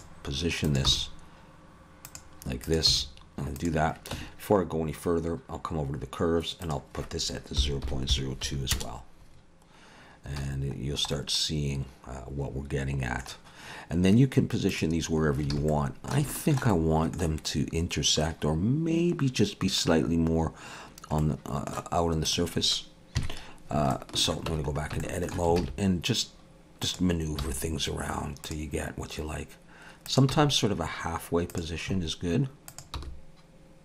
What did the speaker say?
position this like this. I'm going to do that. Before I go any further, I'll come over to the curves and I'll put this at the 0.02 as well. And you'll start seeing what we're getting at. And then you can position these wherever you want. I think I want them to intersect, or maybe just be slightly more on the, out on the surface. So I'm going to go back into edit mode and just maneuver things around till you get what you like. Sometimes sort of a halfway position is good.